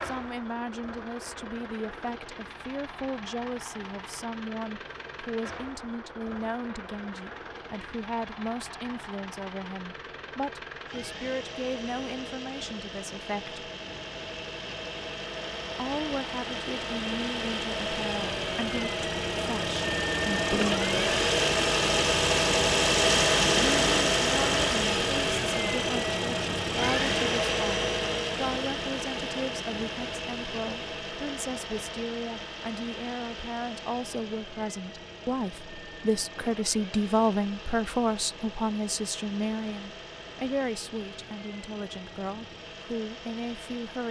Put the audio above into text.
Some imagined this to be the effect of fearful jealousy of someone who was intimately known to Genji, and who had most influence over him, but the spirit gave no information to this effect. All were habited in new winter apparel, and looked fresh and blooming. Representatives of the ex-emperor, Princess Wisteria, and the heir apparent also were present. Wife, this courtesy devolving perforce upon his sister Marion, a very sweet and intelligent girl, who in a few hurried